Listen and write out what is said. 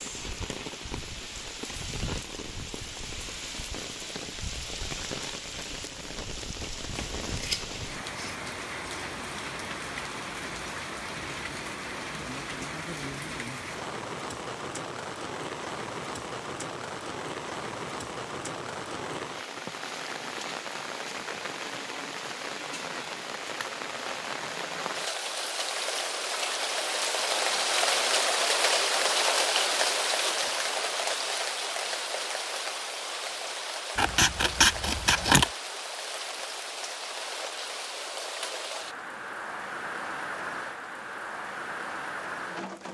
(no speech)